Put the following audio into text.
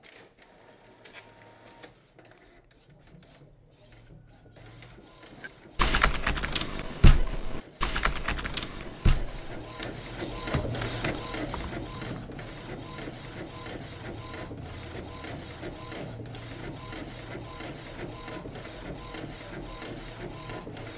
(no speech)